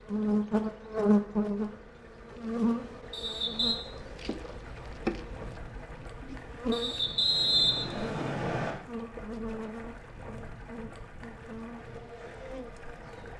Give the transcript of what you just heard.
(no speech)